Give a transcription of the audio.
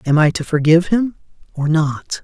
Am I to forgive him or not?